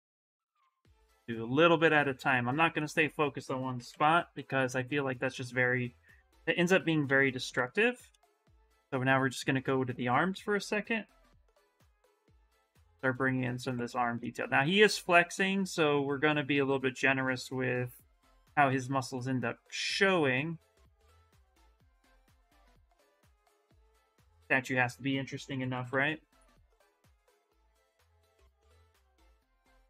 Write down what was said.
Do a little bit at a time. I'm not going to stay focused on one spot because I feel like that's just it ends up being very destructive. So now we're just going to go to the arms for a second. Start bringing in some of this arm detail. Now he is flexing, so we're going to be a little bit generous with how his muscles end up showing. Statue has to be interesting enough, right?